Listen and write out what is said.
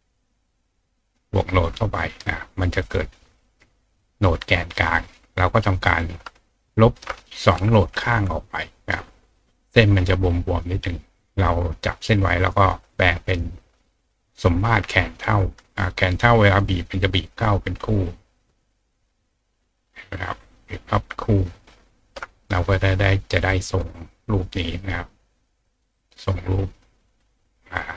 บวกโหนดเข้าไปมันจะเกิดโหนดแกนกลางเราก็ทำการลบ2โหนดข้างออกไปนะครับเส้นมันจะบวมๆนิดหนึ่งเราจับเส้นไว้แล้วก็แปลเป็นสมมาตรแขนเท่าแขนเท่าเวลาบีบมันจะบีบเข้าเป็นคู่นะครับบีบเข้าเป็นคู่เราก็จะได้ส่งรูปนี้นะครับส่งรูป